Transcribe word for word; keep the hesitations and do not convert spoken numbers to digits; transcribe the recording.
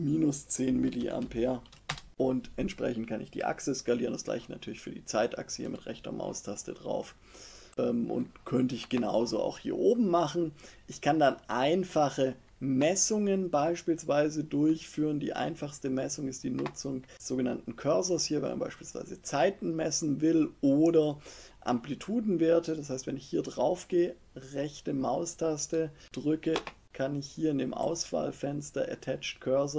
minus zehn Milliampere. Und entsprechend kann ich die Achse skalieren, das gleiche natürlich für die Zeitachse hier mit rechter Maustaste drauf. Und könnte ich genauso auch hier oben machen. Ich kann dann einfache Messungen beispielsweise durchführen. Die einfachste Messung ist die Nutzung des sogenannten Cursors hier, wenn man beispielsweise Zeiten messen will oder Amplitudenwerte. Das heißt, wenn ich hier drauf gehe, rechte Maustaste drücke, kann ich hier in dem Auswahlfenster Attached Cursor